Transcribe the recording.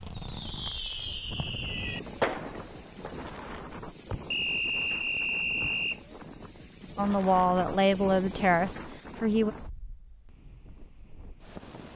On the wall that lay below the terrace, for he was